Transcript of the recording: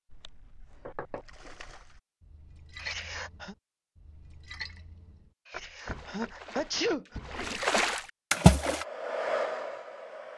Achoo!